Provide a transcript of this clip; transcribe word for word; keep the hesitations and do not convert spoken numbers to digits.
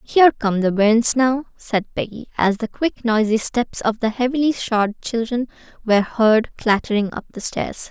"Here come the bairns now," said Peggy, as the quick, noisy steps of the heavily shod children were heard clattering up the stairs.